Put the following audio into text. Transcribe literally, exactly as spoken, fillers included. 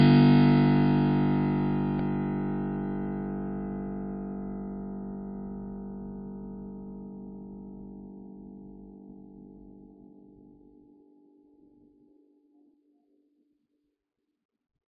(no speech)